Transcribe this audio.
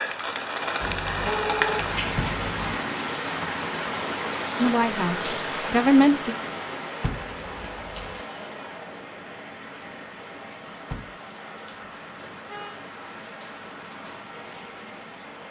The White House. Governments